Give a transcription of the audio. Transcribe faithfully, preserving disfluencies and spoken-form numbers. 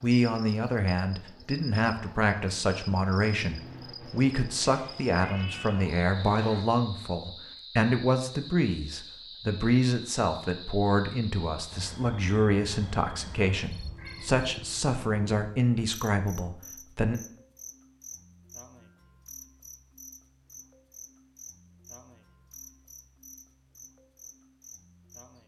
We, on the other hand, didn't have to practice such moderation. We could suck the atoms from the air by the lungful, and it was the breeze, the breeze itself that poured into us this luxurious intoxication. Such sufferings are indescribable. Then Tell me. Tell me. Tell me.